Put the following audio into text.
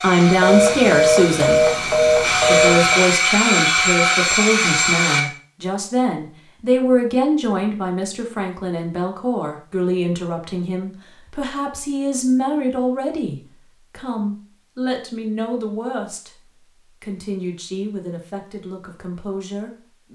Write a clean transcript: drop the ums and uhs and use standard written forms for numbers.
I'm downstairs, Susan. The girl's voice challenged her for coldness now. Just then, they were again joined by Mr. Franklin and Belcour, Gurley interrupting him. Perhaps he is married already. Come, let me know the worst, continued she with an affected look of composure.